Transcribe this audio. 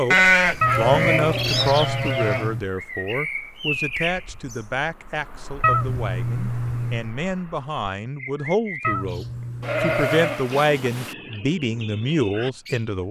long enough to cross the river, therefore, was attached to the back axle of the wagon, and men behind would hold the rope to prevent the wagon beating the mules into the water.